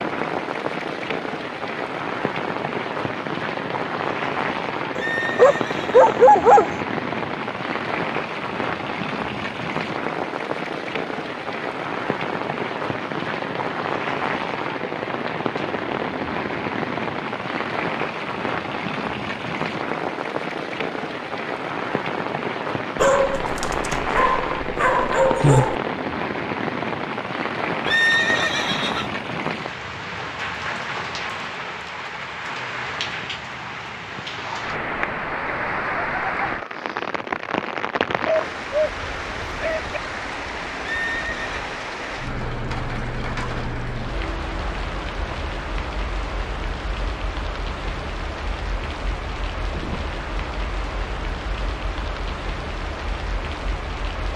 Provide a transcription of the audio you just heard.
(no speech)